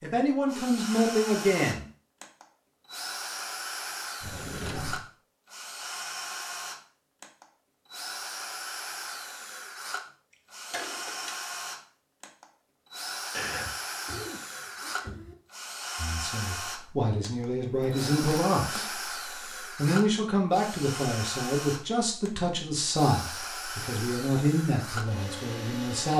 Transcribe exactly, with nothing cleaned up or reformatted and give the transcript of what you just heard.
If anyone comes moping again, white is nearly as bright as in Provence. And then we shall come back to the fireside with just the touch of the sun, because we are not in that Provence where we will